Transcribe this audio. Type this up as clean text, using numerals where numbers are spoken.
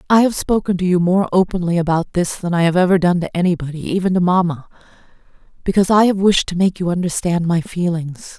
I have spoken to you more openly about this than I have ever done to anybody, even to Mama, because I have wished to make you understand my feelings.